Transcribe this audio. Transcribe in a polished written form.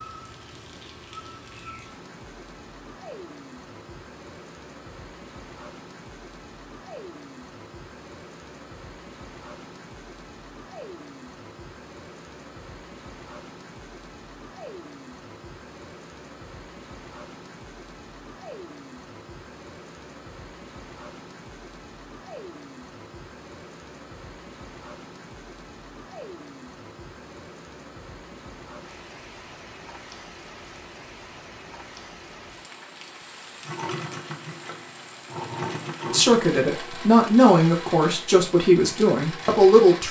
Circuited it, not knowing, of course, just what he was doing. Up a little